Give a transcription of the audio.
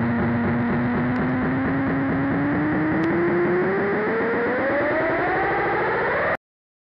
(no speech)